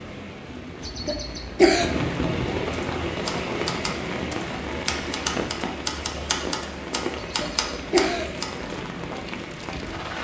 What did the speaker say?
(no speech)